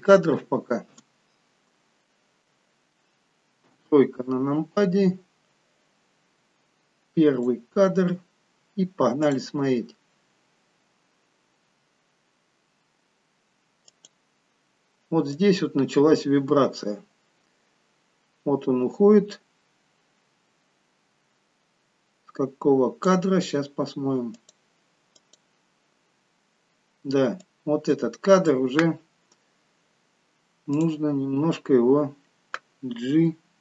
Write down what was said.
кадров пока. Тройка на нампаде. Первый кадр. И погнали смотреть. Вот здесь вот началась вибрация. Вот он уходит. С какого кадра? Сейчас посмотрим. Да, вот этот кадр уже нужно немножко его